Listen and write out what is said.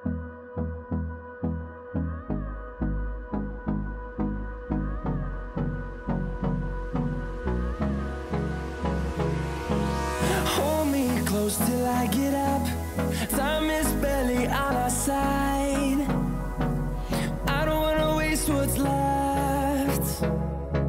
Close till I get up. Time is barely on our side. I don't wanna waste what's left.